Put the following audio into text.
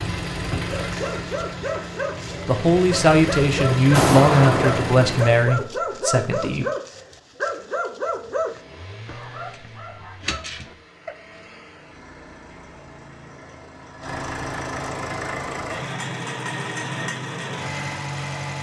The holy salutation used long after the Blessed Mary, second Eve.